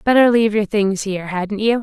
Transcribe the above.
Better leave your things here, hadn't you?